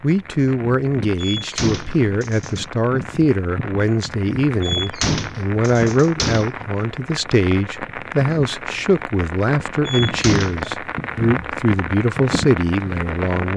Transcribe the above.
We two were engaged to appear at the Star Theater Wednesday evening, and when I rode out onto the stage, the house shook with laughter and cheers. The route through the beautiful city lay along